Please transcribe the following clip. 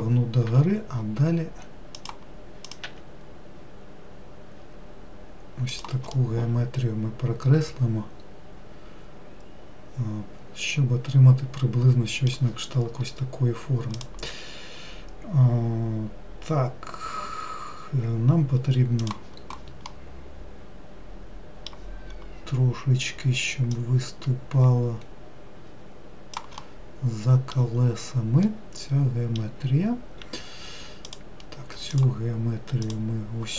до горы, а далі ось таку геометрію ми прокреслимо, щоб отримати приблизно щось на кшталт ось такої форми. Так, нам потрібно трошечки, щоб виступало за колесами ця геометрія. Так, цю геометрію ми ось